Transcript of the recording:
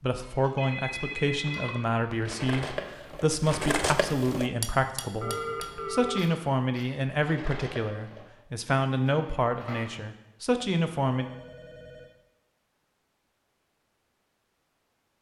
but if the foregoing explication of the matter be received, this must be absolutely impracticable. Such a uniformity in every particular is found in no part of nature. Such a uniformity